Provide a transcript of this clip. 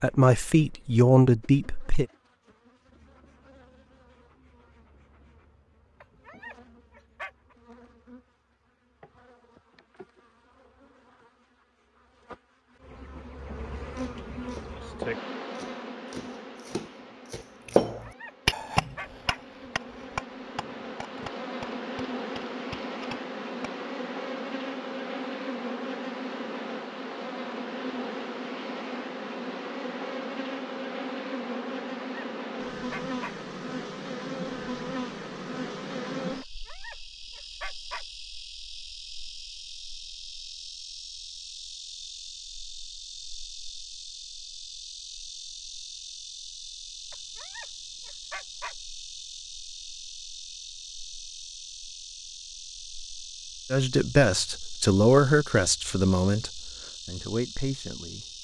At my feet yawned a deep pit. Judged it best to lower her crest for the moment and to wait patiently